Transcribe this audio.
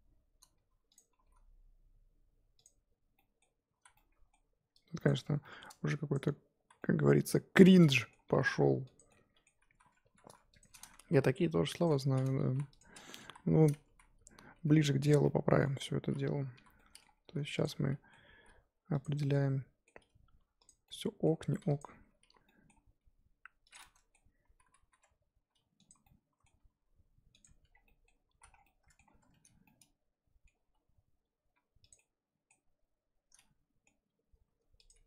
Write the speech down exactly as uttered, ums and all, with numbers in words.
Тут, конечно, уже какой-то, как говорится, кринж пошел. Я такие тоже слова знаю, да. Ну, ближе к делу поправим все это дело. То есть сейчас мы определяем все ок, не ок.